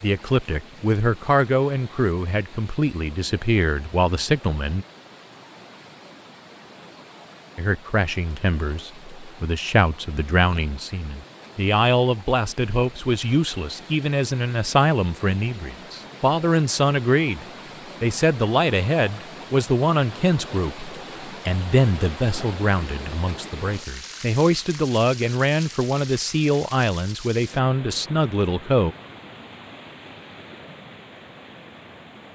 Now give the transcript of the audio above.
The Ecliptic, with her cargo and crew, had completely disappeared, while the signalman heard crashing timbers, with the shouts of the drowning seamen. The Isle of Blasted Hopes was useless, even as an asylum for inebriates. Father and son agreed. They said the light ahead was the one on Kent's group, and then the vessel grounded amongst the breakers. They hoisted the lug and ran for one of the Seal Islands, where they found a snug little cove.